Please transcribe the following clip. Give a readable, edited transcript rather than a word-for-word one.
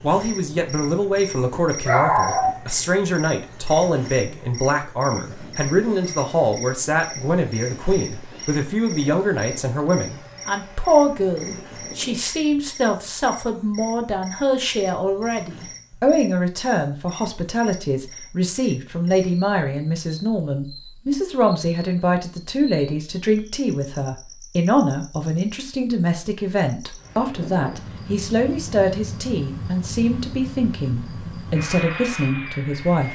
While he was yet but a little way from the court of King Arthur, a stranger knight, tall and big, in black armour, had ridden into the hall where sat Guinevere the queen, with a few of the younger knights and her women. And poor girl, she seems to have suffered more than her share already. Owing a return for hospitalities received from Lady Myrie and Mrs. Norman, Mrs. Romsey had invited the two ladies to drink tea with her, in honour of an interesting domestic event. After that he slowly stirred his tea and seemed to be thinking, instead of listening to his wife.